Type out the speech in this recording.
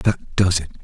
That does it.